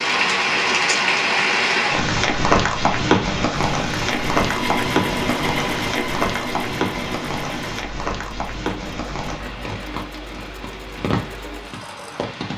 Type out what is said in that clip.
(no speech)